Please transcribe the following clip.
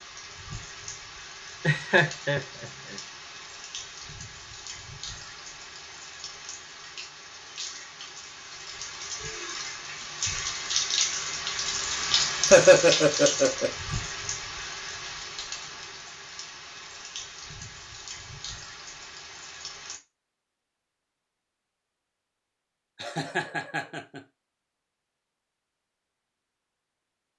(no speech)